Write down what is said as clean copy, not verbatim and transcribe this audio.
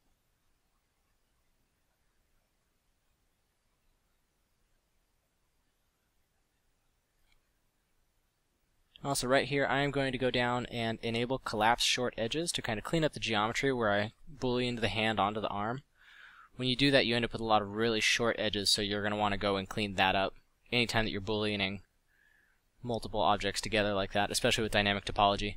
Also right here I am going to go down and enable collapse short edges to kind of clean up the geometry where I booleaned the hand onto the arm. When you do that you end up with a lot of really short edges, so you're going to want to go and clean that up anytime that you're booleaning multiple objects together like that, especially with dynamic topology.